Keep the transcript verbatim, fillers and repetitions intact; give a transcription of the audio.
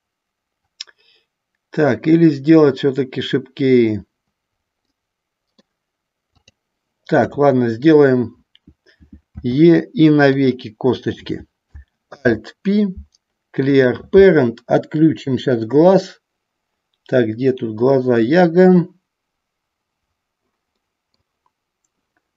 Так, или сделать все-таки шипкей. Так, ладно, сделаем E и навеки косточки. Alt-P, Clear Parent, отключим сейчас глаз. Так, где тут глаза Яга?